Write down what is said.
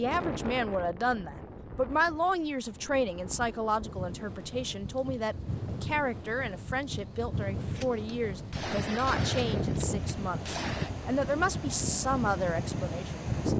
The average man would have done that, but my long years of training in psychological interpretation told me that a character and a friendship built during 40 years does not change in 6 months, and that there must be some other explanation for this